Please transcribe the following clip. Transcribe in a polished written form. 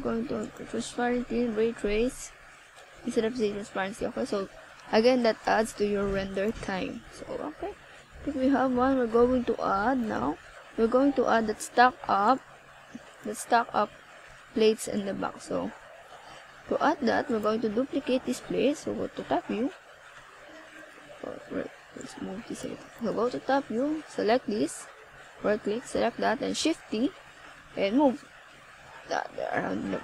going to transparency ray trace instead of the transparency. Okay, so again that adds to your render time. So okay, I think we have one. We're going to add now. We're going to add that stack up plates in the back. So to add that, we're going to duplicate this place. So go to top view. Right, let's move this here. So go to top view, select this, right click, select that, and shift T and move that around the